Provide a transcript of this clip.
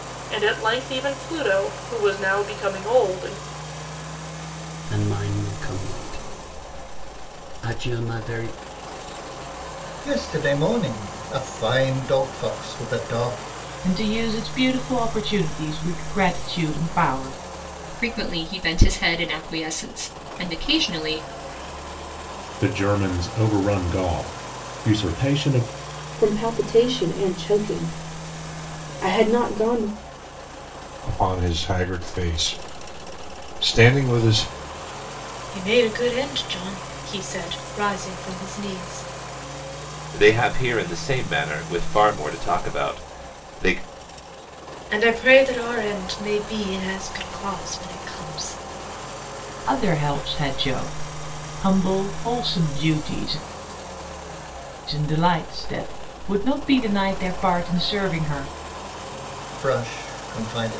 and at length even Pluto, who was now becoming old, and mine will come late. Adieu, mother. Yesterday morning, a fine dog fox with a dog. And to use its beautiful opportunities with gratitude and power. Frequently he bent his head in acquiescence, and occasionally the Germans overrun Gaul. Usurpation of from palpitation and choking. I had not gone upon his haggard face, standing with his... You made a good end, John, he said, rising from his knees. They have here in the same manner, with far more to talk about. And I pray that our end may be in as good cause when it comes. Other helps had Joe, humble, wholesome duties and delights that would not be denied their part in serving her. Brush, confided.